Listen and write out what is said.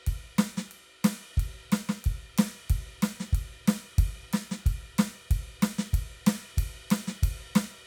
(no speech)